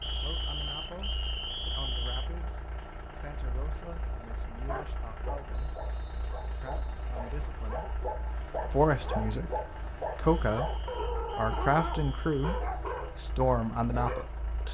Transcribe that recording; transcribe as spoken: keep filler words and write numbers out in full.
Well, I'm Napo on the Rapids, Santa Rosa and its mulish alcalde, craft and discipline, forest music, Coca, our craft and crew, storm on the Napo.